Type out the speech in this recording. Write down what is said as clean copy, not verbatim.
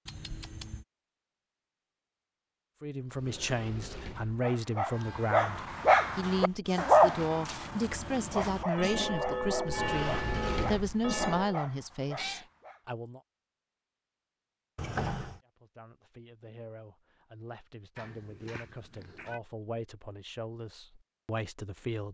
Freed him from his chains and raised him from the ground. He leaned against the door and expressed his admiration of the Christmas tree, but there was no smile on his face. I will not. The apples down at the feet of the hero and left him standing with the unaccustomed, awful weight upon his shoulders. Waste to the field.